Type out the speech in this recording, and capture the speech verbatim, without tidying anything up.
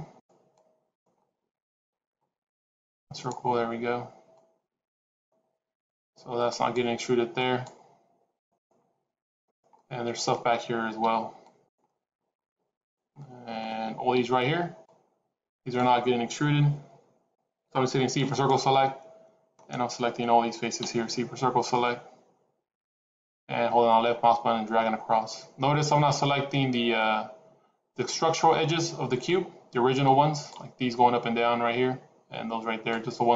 That's real cool. There we go. So that's not getting extruded there. And there's stuff back here as well. And all these right here, these are not getting extruded. So I'm just hitting C for circle select, and I'm selecting all these faces here, C for circle select, and holding on left mouse button and dragging across. Notice I'm not selecting the, uh, the structural edges of the cube, the original ones, like these going up and down right here, and those right there, just the ones